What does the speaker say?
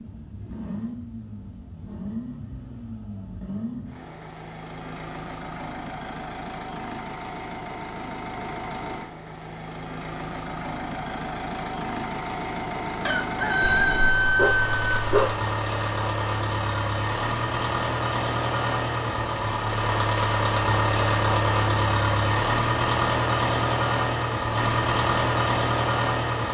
(no speech)